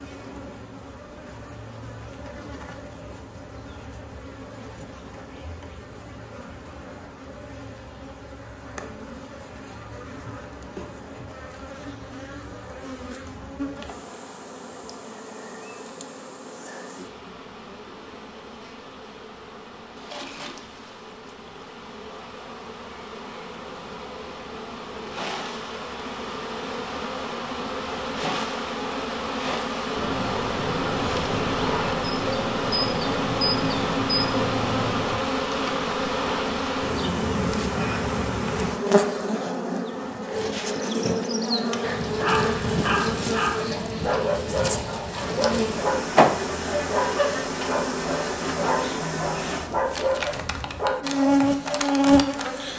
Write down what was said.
(no speech)